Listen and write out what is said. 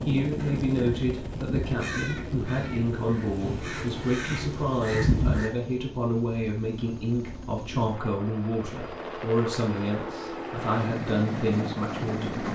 Here it may be noted that the captain who had ink on board was greatly surprised that I never hit upon a way of making ink of charcoal and water, or of something else; that I had done things much more difficult.